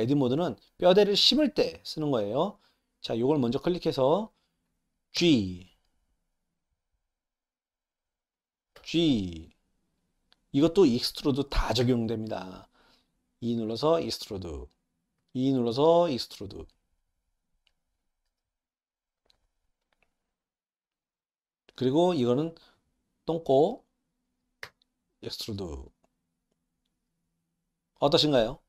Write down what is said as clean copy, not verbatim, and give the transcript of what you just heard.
에드 모드는 뼈대를 심을 때 쓰는 거예요. 자, 요걸 먼저 클릭해서 G 이것도 익스트루드 다 적용됩니다. E 눌러서 익스트루드, E 눌러서 익스트루드. 그리고 이거는 똥꼬 익스트루드. 어떠신가요?